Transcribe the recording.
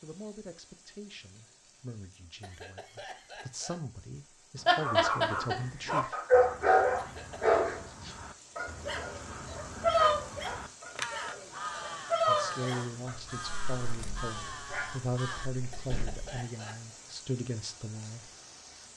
With a morbid expectation, murmured Eugene politely, that somebody is always going to tell him the truth. It slowly watched its father fall, without a parting flutter of any eye, stood against the wall.